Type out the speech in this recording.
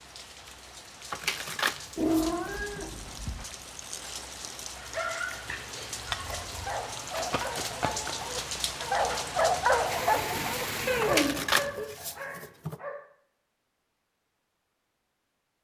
(no speech)